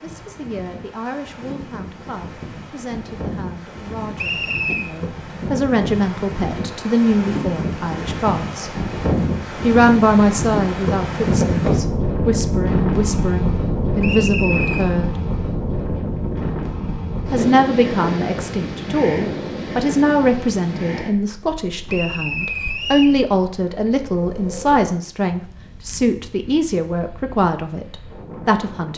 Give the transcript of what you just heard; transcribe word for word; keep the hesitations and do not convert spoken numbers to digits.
This was the year the Irish Wolfhound Club presented the hound Roger Kinlow as a regimental pet to the newly formed Irish Guards. He ran by my side without footsteps, whispering, whispering, invisible and heard. Has never become extinct at all, but is now represented in the Scottish Deerhound, only altered a little in size and strength to suit the easier work required of it, that of hunting.